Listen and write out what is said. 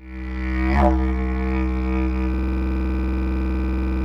(no speech)